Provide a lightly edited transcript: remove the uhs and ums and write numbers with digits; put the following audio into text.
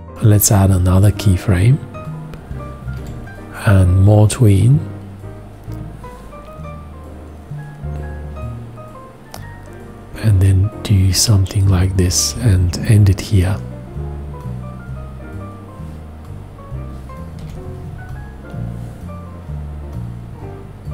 Let's add another keyframe and more tween. And then do something like this and end it here.